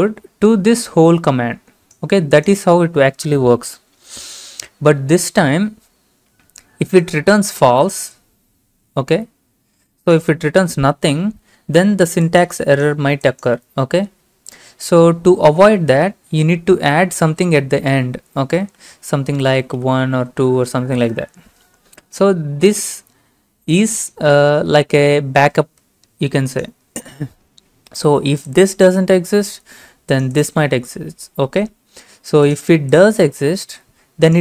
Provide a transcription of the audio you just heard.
to this whole command. Okay, that is how it actually works. But this time if it returns false, okay, so if it returns nothing, then the syntax error might occur. Okay, so to avoid that, you need to add something at the end. Okay, something like 1 or 2 or something like that. So this is like a backup, you can say. So if this doesn't exist, then this might exist. Okay, so if it does exist, then